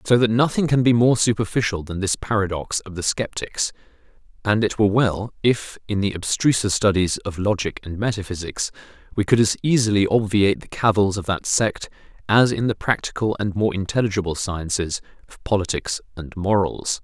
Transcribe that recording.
So that nothing can be more superficial than this paradox of the skeptics, and it were well if, in the abstruser studies of logic and metaphysics, we could as easily obviate the cavils of that sect as in the practical and more intelligible sciences of politics and morals.